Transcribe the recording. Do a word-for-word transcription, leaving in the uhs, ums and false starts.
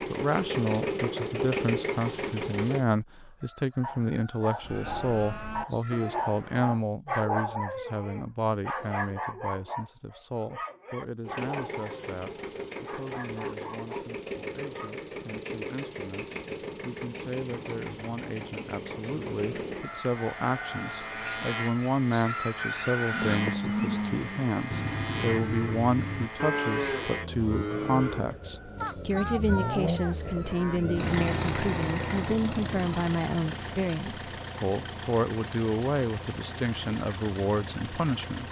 But rational, which is the difference constituting man, is taken from the intellectual soul, while he is called animal by reason of his having a body animated by a sensitive soul. For it is manifest that, supposing there is one principal agent and two instruments, we can say that there is one agent absolutely, but several actions, as when one man touches several things with his two hands. There will be one who touches, but two contacts. Curative indications contained in the American Provings have been confirmed by my own experience. For it would do away with the distinction of rewards and punishments.